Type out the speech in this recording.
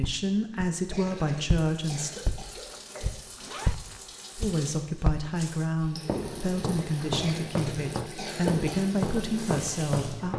as it were, by church and always occupied high ground, felt in a condition to keep it, and began by putting herself up